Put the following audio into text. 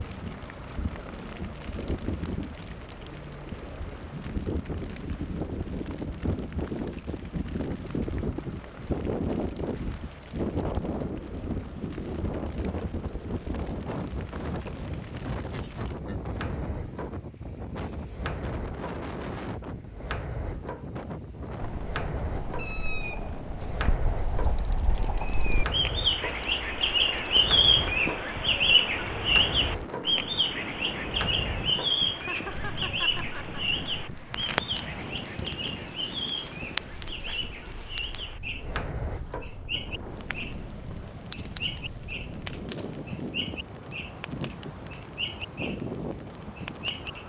(no speech)